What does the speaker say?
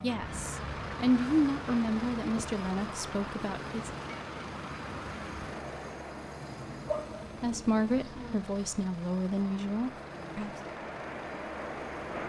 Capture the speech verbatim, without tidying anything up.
Yes. And do you not remember that Mister Lennox spoke about his... asked Margaret, her voice now lower than usual. Perhaps...